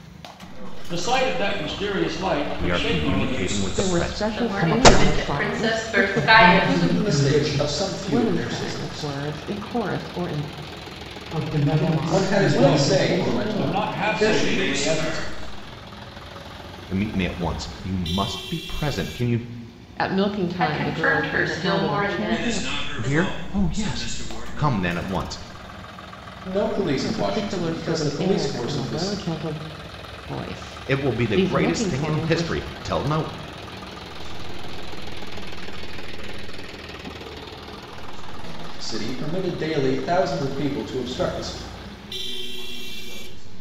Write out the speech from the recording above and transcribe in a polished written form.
The sight of that mysterious light we are communicating with the special Princess Berskaya. The stage of some women's words in chorus or in one had as well say, not half so easily as meet me at once. You must be present. Can you? At milking time, the girl her still more intense. Here? Oh yes. Come then at once. No police in Washington because of the police force of this. It will be the greatest thing in history. Tell no. City permitted daily thousands of people to obstruct this.